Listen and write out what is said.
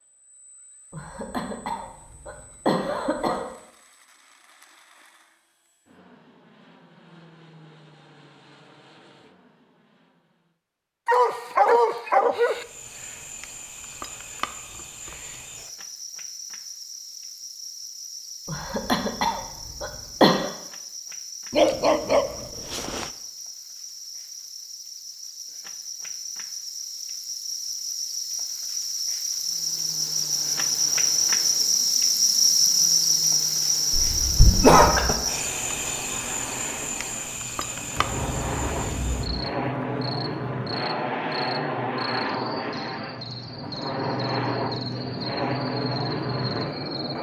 (no speech)